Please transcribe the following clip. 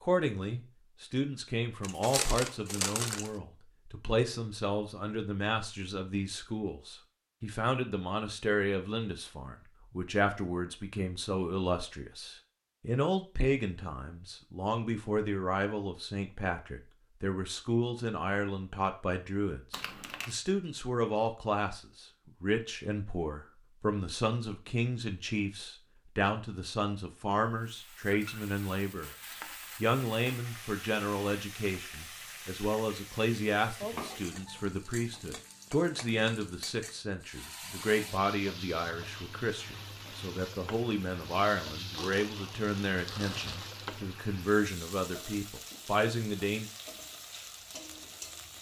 Accordingly, students came from all parts of the known world to place themselves under the masters of these schools. He founded the monastery of Lindisfarne, which afterwards became so illustrious. In old pagan times, long before the arrival of St. Patrick, there were schools in Ireland taught by Druids. The students were of all classes, rich and poor, from the sons of kings and chiefs down to the sons of farmers, tradesmen, and laborers, young laymen for general education, as well as ecclesiastical students for the priesthood. Towards the end of the 6th century, the great body of the Irish were Christian, so that the holy men of Ireland were able to turn their attention to the conversion of other people, advising the